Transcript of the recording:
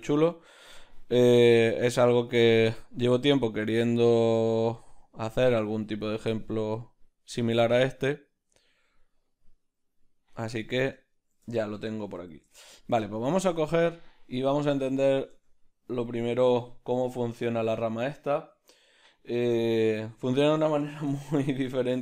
chulo. Es algo que llevo tiempo queriendo hacer, algún tipo de ejemplo similar a este. Así que ya lo tengo por aquí. Vale, pues vamos a coger y vamos a entender lo primero cómo funciona la rama esta. Funciona de una manera muy diferente